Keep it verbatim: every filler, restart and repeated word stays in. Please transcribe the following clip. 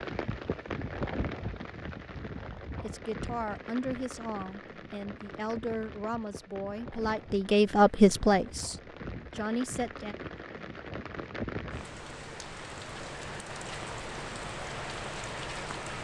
his guitar under his arm, and the elder Rama's boy politely gave up his place. Johnny sat down.